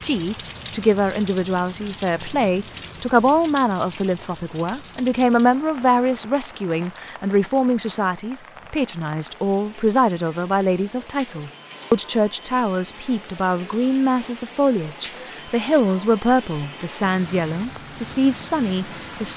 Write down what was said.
She, to give her individuality fair play, took up all manner of philanthropic work and became a member of various rescuing and reforming societies, patronized or presided over by ladies of title. Old church towers peeped above green masses of foliage. The hills were purple, the sands yellow, the seas sunny, the